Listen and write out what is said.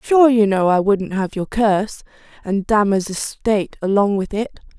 Sure, you know I wouldn't have your curse, and Dama's estate along with it.